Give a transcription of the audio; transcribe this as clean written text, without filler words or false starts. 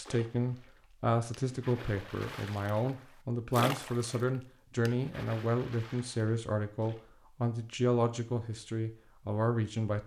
taken a statistical paper of my own on the plans for the Southern Journey and a well-written series article on the geological history of our region by